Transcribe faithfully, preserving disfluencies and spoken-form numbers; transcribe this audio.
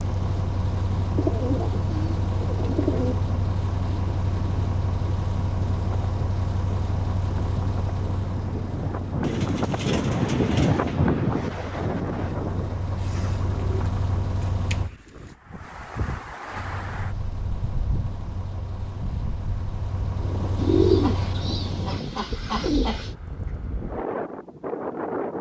(no speech)